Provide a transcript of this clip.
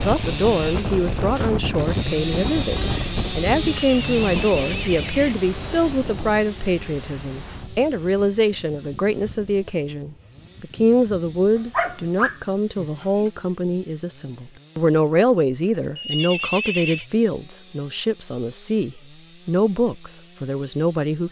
Thus adorned, he was brought on shore to pay me a visit, and as he came through my door he appeared to be filled with the pride of patriotism and a realization of the greatness of the occasion. The kings of the wood do not come till the whole company is assembled. There were no railways either, and no cultivated fields, no ships on the sea, no books, for there was nobody who